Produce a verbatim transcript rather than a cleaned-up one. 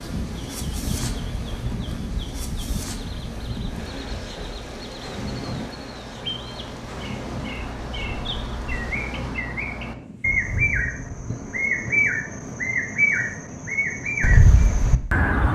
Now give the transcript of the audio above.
(no speech)